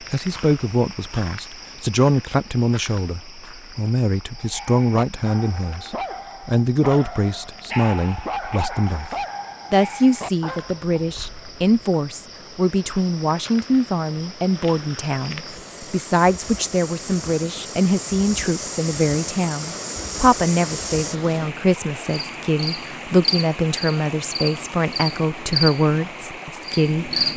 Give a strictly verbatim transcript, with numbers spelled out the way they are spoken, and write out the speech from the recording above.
As he spoke of what was past, Sir John clapped him on the shoulder, while Mary took his strong right hand in hers, and the good old priest, smiling, blessed them both. Thus you see that the British, in force, were between Washington's army and Bordentown, besides which there were some British and Hessian troops in the very town. "Papa never stays away on Christmas," said Kitty, looking up into her mother's face for an echo to her words. Kitty,